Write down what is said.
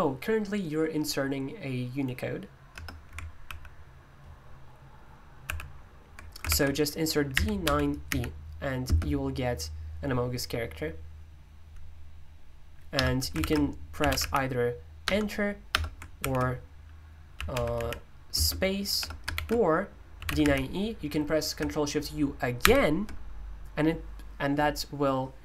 So currently you're inserting a Unicode. So just insert D9E and you will get an Among Us character. And you can press either Enter or space, or D9E. You can press Ctrl-Shift-U again, and that will